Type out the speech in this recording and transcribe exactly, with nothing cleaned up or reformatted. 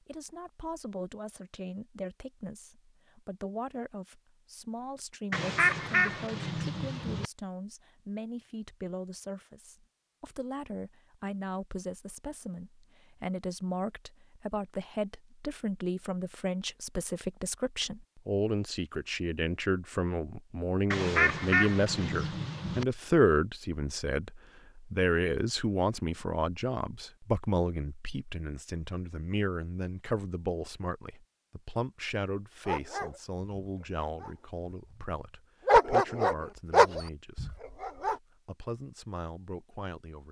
It is not possible to ascertain their thickness, but the water of small streamlets can be heard trickling through the stones many feet below the surface. Of the latter, I now possess a specimen, and it is marked about the head differently from the French specific description. All in secret she had entered from a morning world, maybe a messenger. And a third, Stephen said, there is, who wants me for odd jobs. Buck Mulligan peeped an instant under the mirror and then covered the bowl smartly. The plump, shadowed face and sullen oval jowl recalled a prelate, patron of arts in the Middle Ages. A pleasant smile broke quietly over